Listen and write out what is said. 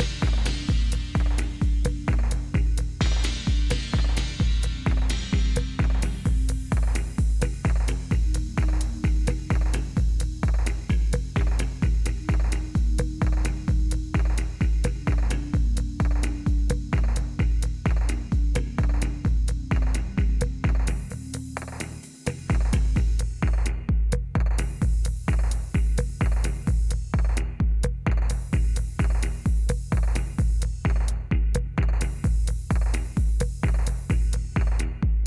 (no speech)